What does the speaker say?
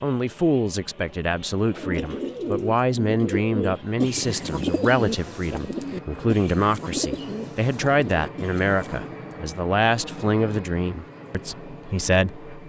Only fools expected absolute freedom, but wise men dreamed up many systems of relative freedom, including democracy. They had tried that in America, as the last fling of the dream. He said,